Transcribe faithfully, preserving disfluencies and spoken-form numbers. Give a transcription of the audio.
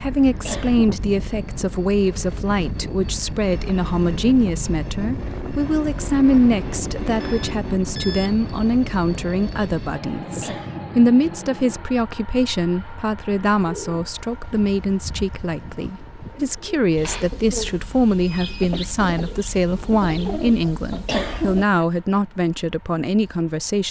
Having explained the effects of waves of light which spread in a homogeneous matter, we will examine next that which happens to them on encountering other bodies. In the midst of his preoccupation, Padre Damaso stroked the maiden's cheek lightly. It is curious that this should formerly have been the sign of the sale of wine in England. Till now had not ventured upon any conversation